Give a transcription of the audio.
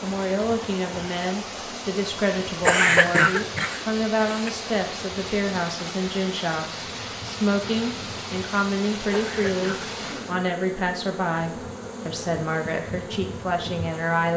Memorial looking at the men, the discreditable minority, hung about on the steps of the beer-houses and gin-shops, smoking and commenting pretty freely on every passer-by. "I've said, Margaret," her cheek flushing and her eyelids